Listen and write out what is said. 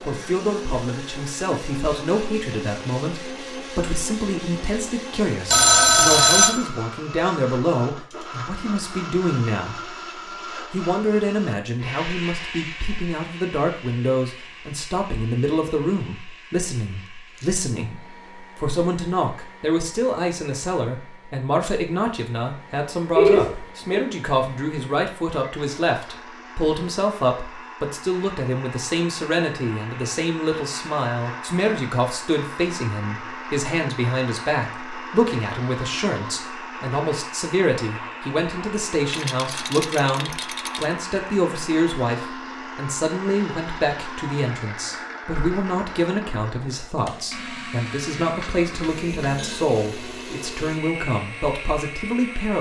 For Fyodor Pavlovich himself, he felt no hatred at that moment, but was simply intensely curious to know how he was walking down there below and what he must be doing now. He wondered and imagined how he must be peeping out of the dark windows and stopping in the middle of the room, listening for someone to knock. There was still ice in the cellar, and Marfa Ignatyevna had some brought up. Smerdyakov drew his right foot up to his left, pulled himself up, but still looked at him with the same serenity and with the same little smile. Smerdyakov stood facing him, his hands behind his back, looking at him with assurance and almost severity. He went into the station house, looked round, glanced at the overseer's wife, and suddenly went back to the entrance. But we will not give an account of his thoughts, and this is not the place to look into that soul. Its turn will come, felt positively paralyzed.